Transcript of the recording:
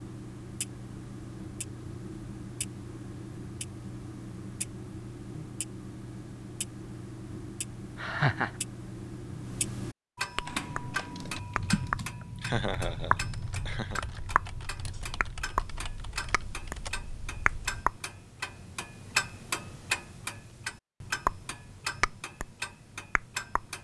(no speech)